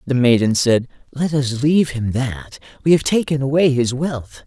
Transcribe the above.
The maiden said, "Let us leave him that. We have taken away his wealth.